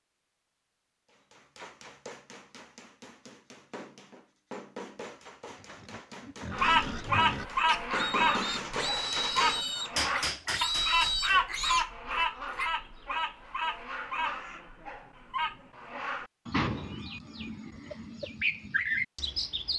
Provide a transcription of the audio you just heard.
(no speech)